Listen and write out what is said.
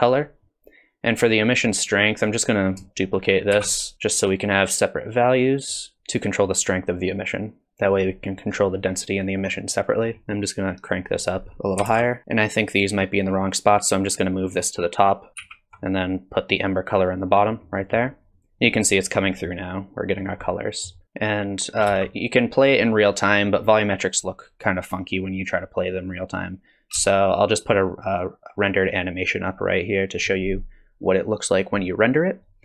color. And for the emission strength, I'm just going to duplicate this just so we can have separate values to control the strength of the emission. That way we can control the density and the emission separately. I'm just going to crank this up a little higher. And I think these might be in the wrong spot, so I'm just going to move this to the top and then put the ember color in the bottom right there. You can see it's coming through now. We're getting our colors. And you can play it in real time, but volumetrics look kind of funky when you try to play them real time. So I'll just put a rendered animation up right here to show you what it looks like when you render it.